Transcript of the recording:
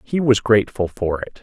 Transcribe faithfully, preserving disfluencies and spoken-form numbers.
He was grateful for it.